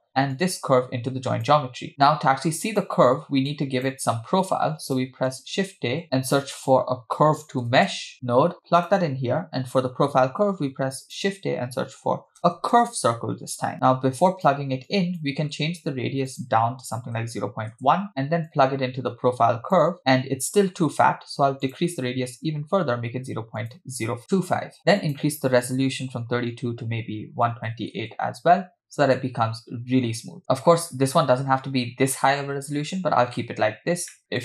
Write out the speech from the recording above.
and this curve into the joint geometry. Now to actually see the curve, we need to give it some profile. So we press Shift A and search for a curve to mesh node, plug that in here. And for the profile curve, we press Shift A and search for a curve circle this time. Now before plugging it in, we can change the radius down to something like 0.1 and then plug it into the profile curve, and it's still too fat, so I'll decrease the radius even further, make it 0.025. Then increase the resolution from 32 to maybe 128 as well, so that it becomes really smooth. Of course, this one doesn't have to be this high of a resolution, but I'll keep it like this. If